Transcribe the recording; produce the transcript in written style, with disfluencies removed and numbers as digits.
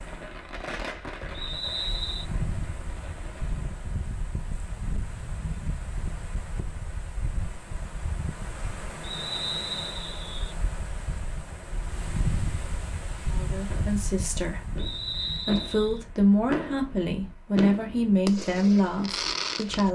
And sister, and filled the more happily whenever he made them laugh. The child